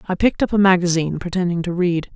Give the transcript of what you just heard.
I picked up a magazine, pretending to read.